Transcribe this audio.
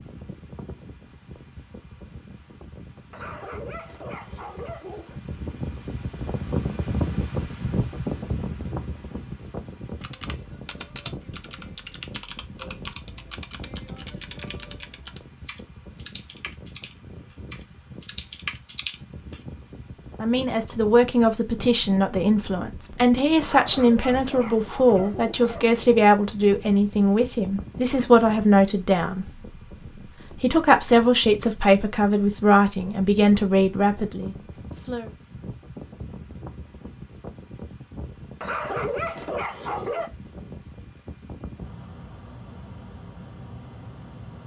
I mean as to the working of the petition, not the influence. And he is such an impenetrable fool that you'll scarcely be able to do anything with him. This is what I have noted down. He took up several sheets of paper covered with writing and began to read rapidly. Slow.